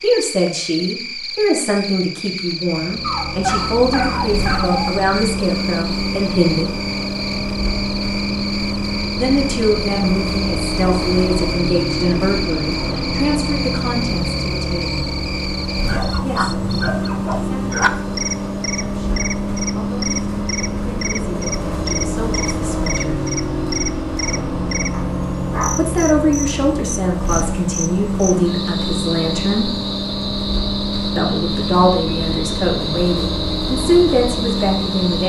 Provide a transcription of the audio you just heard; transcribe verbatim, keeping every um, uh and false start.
"Here," said she, "here is something to keep you warm," and she folded the crazy quilt around the Scarecrow and pinned it. Then the two of them, moving as stealthily as if engaged in a burglary, transferred the contents to the table. Yes. "What's that over your shoulder?" Santa Claus continued, holding up his lantern. Double with the doll baby under his coat and waving, and soon Betsy was back again with